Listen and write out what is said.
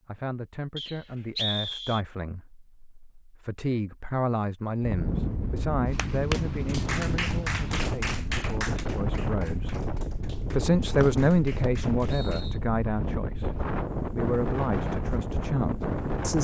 I found the temperature and the air stifling. Fatigue paralysed my limbs. Besides, there would have been interminable hesitation before this choice arose. For since there was no indication whatever to guide our choice, we were obliged to trust to chance.